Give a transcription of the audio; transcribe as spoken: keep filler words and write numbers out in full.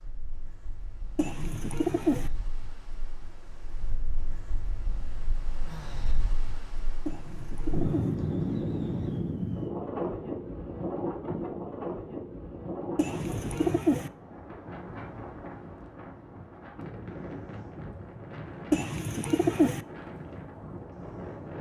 (no speech)